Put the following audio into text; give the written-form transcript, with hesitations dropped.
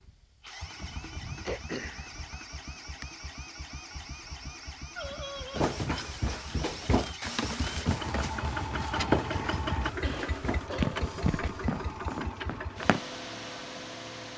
(no speech)